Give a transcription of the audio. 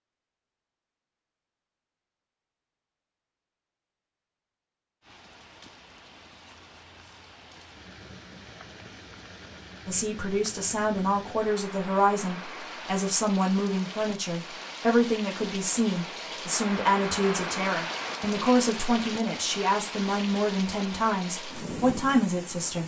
The sea produced a sound in all quarters of the horizon, as of someone moving furniture. Everything that could be seen assumed attitudes of terror. In the course of 20 minutes she asked the nun more than 10 times, "What time is it, sister?"